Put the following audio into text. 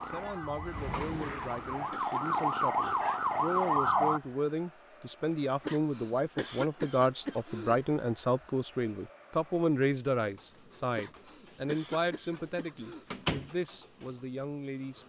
Sarah and Margaret were going with Brighton to do some shopping. Grover was going to Worthing to spend the afternoon with the wife of one of the guards of the Brighton and South Coast Railway. The woman raised her eyes, sighed, and inquired sympathetically if this was the young lady's